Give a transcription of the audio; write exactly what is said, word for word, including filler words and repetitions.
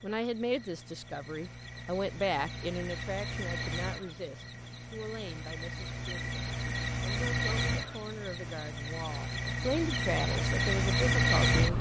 When I had made this discovery, I went back, in an attraction I could not resist, to a lane by Missus Pearson, and built over the corner of the garden wall. Explained to Traddles that there was a difficulty in